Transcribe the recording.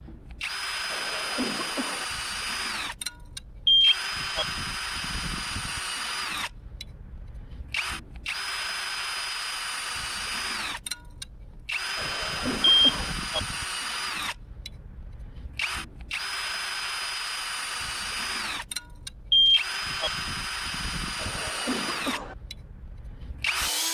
(no speech)